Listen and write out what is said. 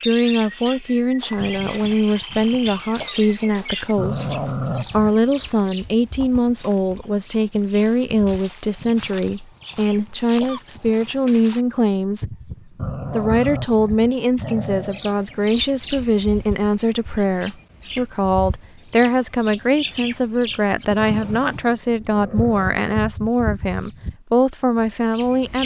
During our 4th year in China, when we were spending the hot season at the coast, our little son, 18 months old, was taken very ill with dysentery and China's spiritual needs and claims. The writer told many instances of God's gracious provision in answer to prayer. Recalled, "There has come a great sense of regret that I have not trusted God more and asked more of Him, both for my family and